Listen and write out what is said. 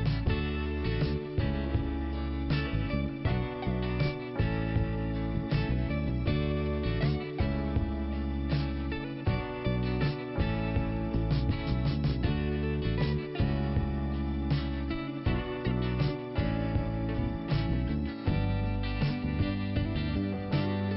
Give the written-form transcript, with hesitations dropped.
(no speech)